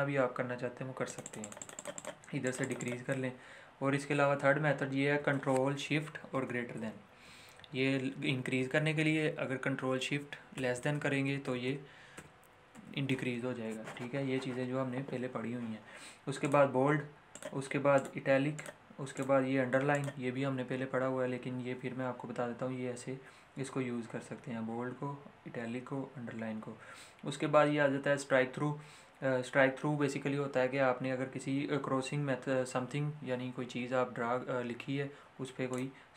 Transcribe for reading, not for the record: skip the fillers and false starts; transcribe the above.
भी आप करना चाहते हैं वो कर सकते हैं, इधर से डिक्रीज़ कर लें। और इसके अलावा थर्ड मेथड ये है कंट्रोल शिफ्ट और ग्रेटर दैन। ये इंक्रीज़ करने के लिए अगर कंट्रोल शिफ्ट लेस दैन करेंगे तो ये डिक्रीज़ हो जाएगा, ठीक है। ये चीज़ें जो हमने पहले पढ़ी हुई हैं। उसके बाद बोल्ड, उसके बाद इटैलिक, उसके बाद ये अंडरलाइन, ये भी हमने पहले पढ़ा हुआ है, लेकिन ये फिर मैं आपको बता देता हूँ। ये ऐसे इसको यूज़ कर सकते हैं, बोल्ड को, इटैलिक को, अंडरलाइन को। उसके बाद ये आ जाता है strike through. Strike through basically होता है कि आपने अगर किसी क्रॉसिंग मेथड समथिंग यानी कोई चीज़ आप लिखी है उस पर कोई